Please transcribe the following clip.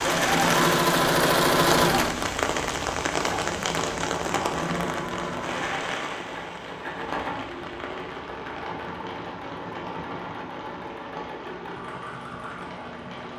(no speech)